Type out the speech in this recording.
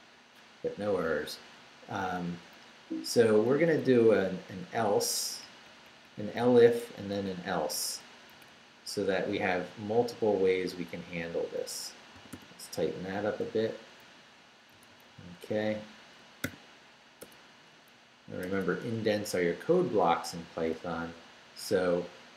but no errors. So we're going to do an else, an elif, and then an else, so that we have multiple ways we can handle this. Let's tighten that up a bit. Okay. And remember, indents are your code blocks in Python. So